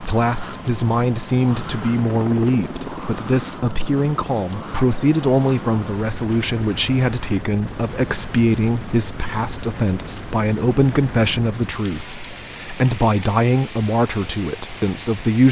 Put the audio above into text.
At last his mind seemed to be more relieved, but this appearing calm proceeded only from the resolution which he had taken of expiating his past offense by an open confession of the truth, and by dying a martyr to it, since of the